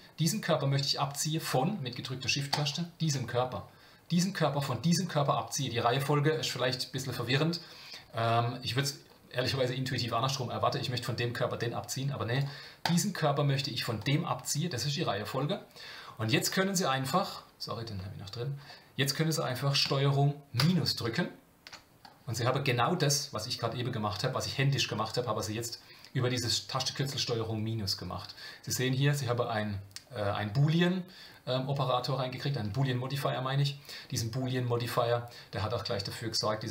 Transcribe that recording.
Diesen Körper möchte ich abziehen von, mit gedrückter Shift-Taste, diesem Körper. Diesen Körper von diesem Körper abziehen. Die Reihenfolge ist vielleicht ein bisschen verwirrend. Ich würde es ehrlicherweise intuitiv andersrum erwarten. Ich möchte von dem Körper den abziehen, aber ne, diesen Körper möchte ich von dem abziehen. Das ist die Reihenfolge. Und jetzt können Sie einfach, sorry, den habe ich noch drin, jetzt können Sie einfach STRG Minus drücken. Und Sie haben genau das, was ich gerade eben gemacht habe, was ich händisch gemacht habe, habe Sie jetzt über dieses Tastenkürzel STRG Minus gemacht. Sie sehen hier, Sie haben ein Boolean-Operator reingekriegt, einen Boolean-Modifier meine ich. Diesen Boolean-Modifier, der hat auch gleich dafür gesorgt,